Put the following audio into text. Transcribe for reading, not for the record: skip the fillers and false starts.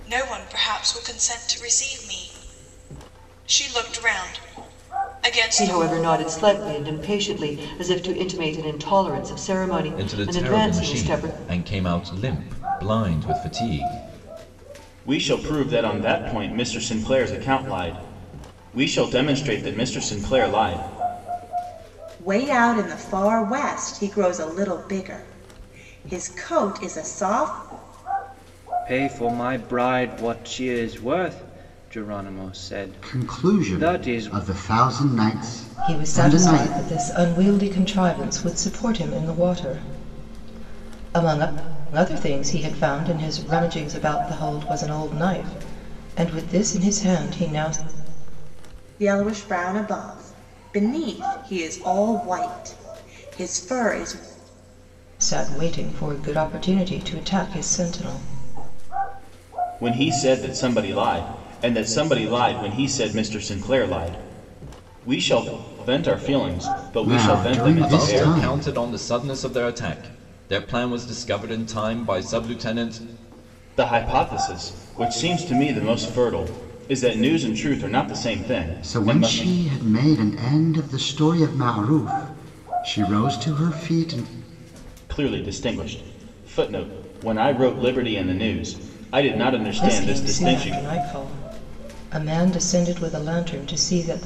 No one perhaps will consent to receive me. She looked round. He, however, nodded slightly and impatiently, as if to intimate an intolerance of ceremony, into the terrible machine, and came out limp, blind with fatigue. We shall prove that on that point Mr. Sinclair's account lied. We shall demonstrate that Mr. Sinclair lied. Way out in the far west, he grows a little bigger. His coat is a soft... Pay for my bride what she is worth, Geronimo said. Conclusion that is of the 1,000 Nights. He was satisfied that this unwieldy contrivance would support him in the water. Among other things he had found in his rummagings about the hold was an old knife, and with this in his hand he now... Yellowish brown above. Beneath he is all white. His fur is... Sat waiting for a good opportunity to attack his sentinel. When he said that somebody lied, and that somebody lied when he said Mr. Sinclair lied. We shall vent our feelings, but we shall vent them in the air. Counted on the suddenness of their attack. Their plan was discovered in time by Sub-Lieutenant... The hypothesis, which seems to me the most fertile, is that news and truth are not the same thing. So when she had made an end of the story of Ma'ruf, she rose to her feet and... Clearly distinguished. Footnote, when I wrote Liberty and the News, I did not understand this distinction. A man descended with a lantern to see that